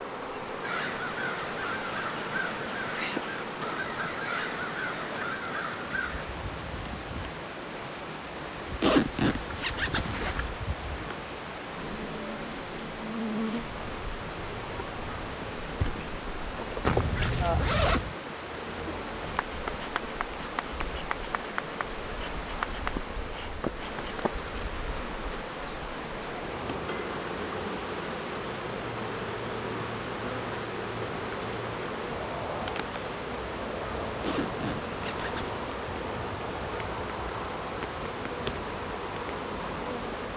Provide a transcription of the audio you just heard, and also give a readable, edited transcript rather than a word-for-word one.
(no speech)